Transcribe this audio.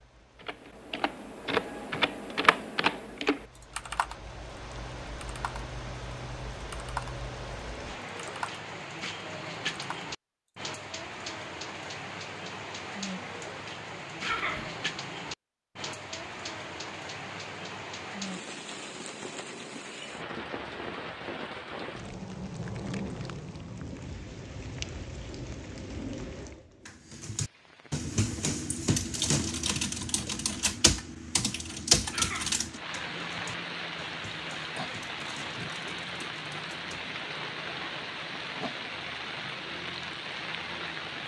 (no speech)